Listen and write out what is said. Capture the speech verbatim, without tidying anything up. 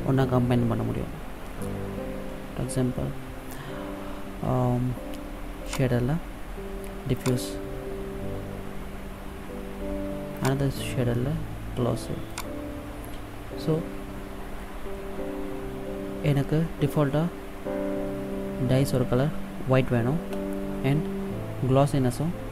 ஒன்றா கம்பைன் பண்ண முடியும். For example ஷேடரில் diffuse, another ஷேடரில் close. So எனக்கு டிஃபால்ட்டாக டைஸ் ஒரு கலர் ஒயிட் வேணும் அண்ட் க்ளாஸினஸும்